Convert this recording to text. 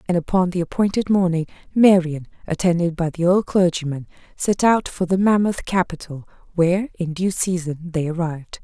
and upon the appointed morning Marian, attended by the old clergyman, set out for the mammoth capital, where, in due season, they arrived.